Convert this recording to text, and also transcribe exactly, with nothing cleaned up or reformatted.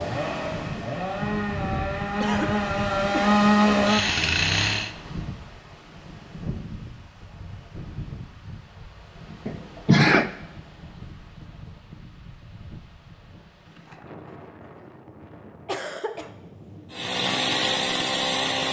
(no speech)